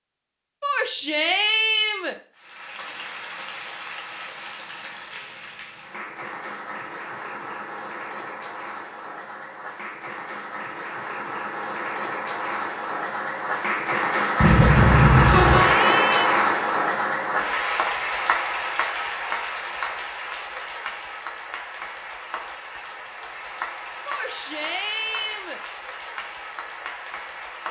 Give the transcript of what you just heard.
For shame! For shame!